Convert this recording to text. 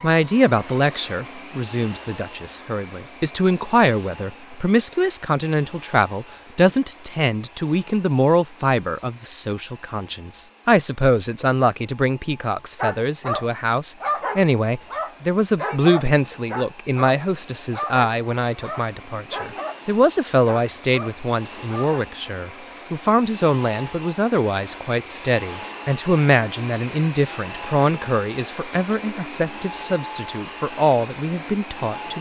"My idea about the lecture," resumed the Duchess hurriedly, "is to inquire whether promiscuous continental travel doesn't tend to weaken the moral fibre of the social conscience. I suppose it's unlucky to bring peacock's feathers into a house. Anyway, there was a blue pencil-y look in my hostess's eye when I took my departure. There was a fellow I stayed with once in Warwickshire who farmed his own land but was otherwise quite steady. And to imagine that an indifferent prawn curry is forever an effective substitute for all that we have been taught to